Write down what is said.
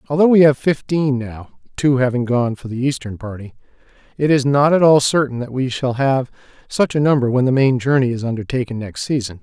Although we have 15 now, 2 having gone for the Eastern Party, it is not at all certain that we shall have such a number when the main journey is undertaken next season.